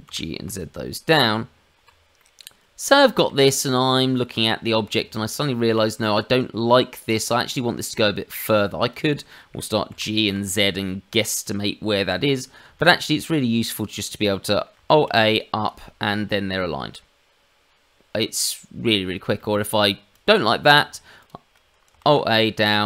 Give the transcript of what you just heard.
G and Z those down. So I've got this, and I'm looking at the object, and I suddenly realise, no, I don't like this. I actually want this to go a bit further. We'll start G and Z and guesstimate where that is, but actually it's really useful just to be able to Alt-A up, and then they're aligned. It's really, really quick. Or if I don't like that, Alt-A down,